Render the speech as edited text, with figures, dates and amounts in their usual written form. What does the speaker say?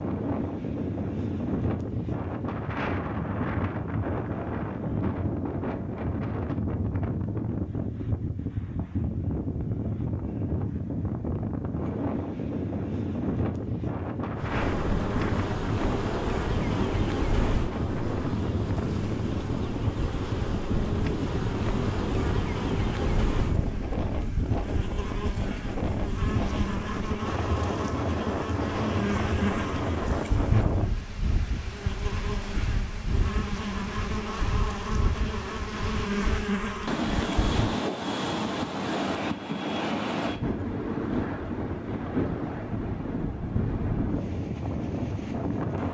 (no speech)